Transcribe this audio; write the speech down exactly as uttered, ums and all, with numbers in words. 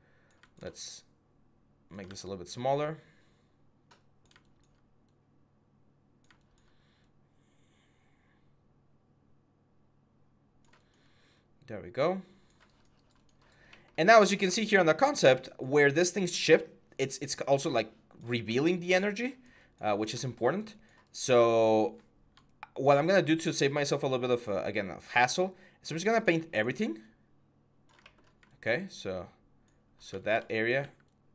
Let's make this a little bit smaller. There we go. And now, as you can see here on the concept, where this thing's shipped, it's it's also like revealing the energy, uh, which is important. So what I'm gonna do to save myself a little bit of uh, again of hassle, so I'm just gonna paint everything. Okay, so so that area